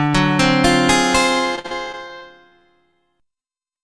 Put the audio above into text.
(no speech)